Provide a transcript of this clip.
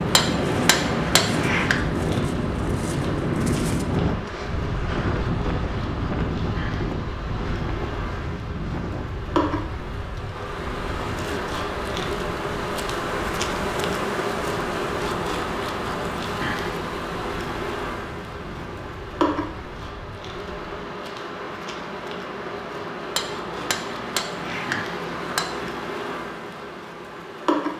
(no speech)